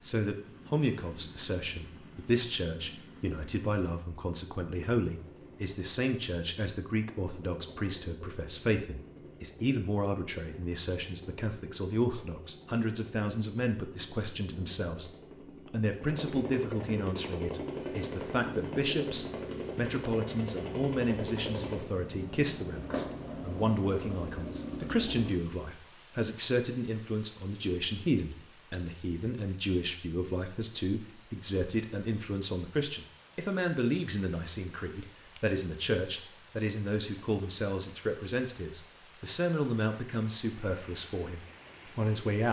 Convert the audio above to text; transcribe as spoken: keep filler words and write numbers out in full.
So that Homyakov's assertion that this church, united by love and consequently holy, is the same church as the Greek Orthodox priesthood profess faith in, is even more arbitrary than the assertions of the Catholics or the Orthodox. Hundreds of thousands of men put this question to themselves, and their principal difficulty in answering it is the fact that bishops, metropolitans, and all men in positions of authority kiss the relics and wonder-working icons. The Christian view of life has exerted an influence on the Jewish and heathen, and the heathen and Jewish view of life has too exerted an influence on the Christian. If a man believes in the Nicene Creed, that is in the Church, that is in those who call themselves its representatives, the Sermon on the Mount becomes superfluous for him. On his way out,